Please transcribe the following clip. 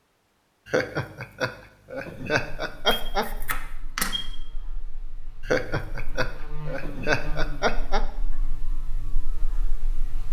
(no speech)